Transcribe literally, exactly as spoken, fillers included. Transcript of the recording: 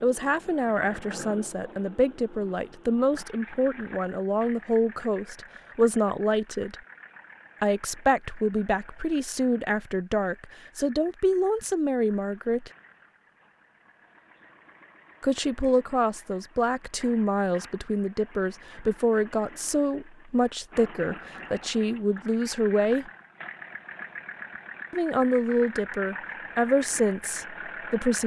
It was half an hour after sunset, and the Big Dipper light, the most important one along the whole coast, was not lighted. I expect we'll be back pretty soon after dark, so don't be lonesome, Mary Margaret. Could she pull across those black two miles between the Dippers before it got so much thicker that she would lose her way? Living on the Little Dipper ever since the preceding